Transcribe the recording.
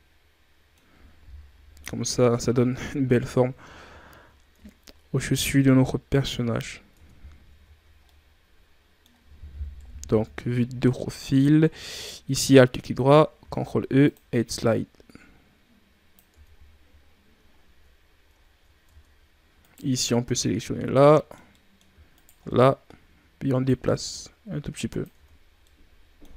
Comme ça donne une belle forme aux chaussures de notre personnage. Donc, vue de profil. Ici, Alt clic droit, CTRL E, et slide. Ici, on peut sélectionner là, là, puis on déplace un tout petit peu.